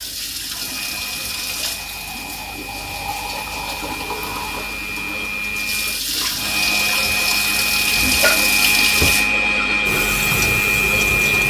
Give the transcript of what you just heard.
(no speech)